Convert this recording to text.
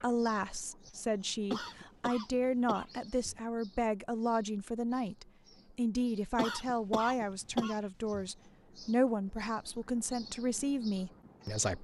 "Alas," said she, "I dare not at this hour beg a lodging for the night. Indeed, if I tell why I was turned out of doors, no one perhaps will consent to receive me." As I